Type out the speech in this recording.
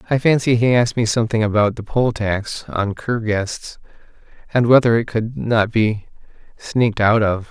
I fancy he asked me something about the poll tax on Kurguests, and whether it could not be sneaked out of.